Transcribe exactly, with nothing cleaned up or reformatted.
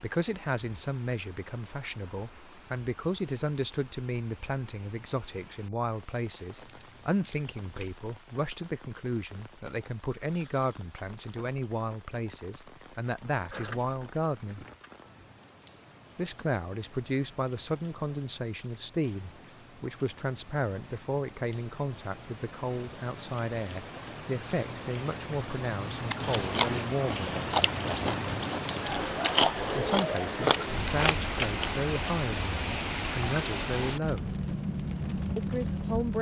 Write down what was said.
because it has in some measure become fashionable, and because it is understood to mean the planting of exotics in wild places, unthinking people rush to the conclusion that they can put any garden plants into any wild places, and that that is wild gardening. This cloud is produced by the sudden condensation of steam, which was transparent before it came in contact with the cold outside air, the effect being much more pronounced in cold than in warm weather. In some cases, clouds float very high in the air, and in others very low.